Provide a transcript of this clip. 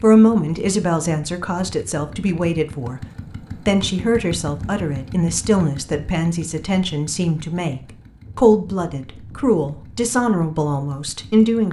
For a moment, Isabel's answer caused itself to be waited for. Then she heard herself utter it in the stillness that Pansy's attention seemed to make. Cold-blooded, cruel, dishonorable almost, in doing